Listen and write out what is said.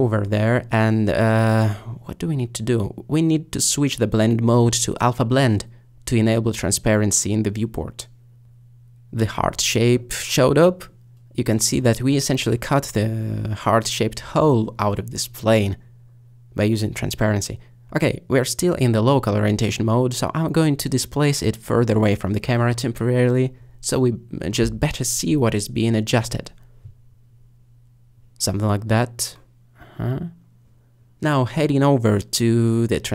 over there, and what do we need to do? We need to switch the blend mode to alpha blend to enable transparency in the viewport. The heart shape showed up. You can see that we essentially cut the heart-shaped hole out of this plane by using transparency. Okay, we're still in the local orientation mode, so I'm going to displace it further away from the camera temporarily, so we just better see what is being adjusted. Something like that. Now heading over to the